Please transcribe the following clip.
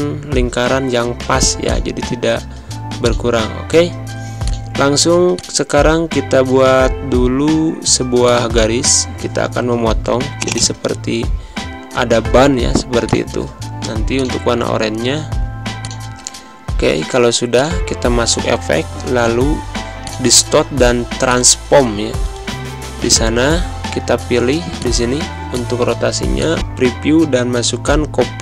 lingkaran yang pas ya, jadi tidak berkurang. Oke, langsung sekarang kita buat dulu sebuah garis. Kita akan memotong jadi seperti ada ban ya, seperti itu. Nanti untuk warna oranye-nya. Oke, kalau sudah kita masuk efek, lalu distort dan transform ya. Di sana kita pilih di sini untuk rotasinya, preview dan masukkan copy